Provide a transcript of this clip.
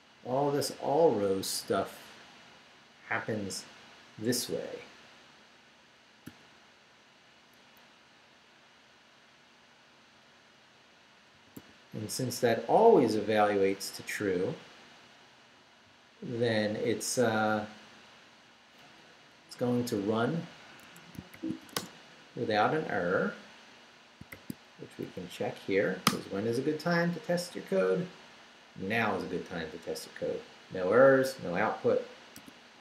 all this all-rows stuff happens this way. And since that always evaluates to true, then it's going to run without an error, which we can check here, because when is a good time to test your code? Now is a good time to test your code. No errors, no output,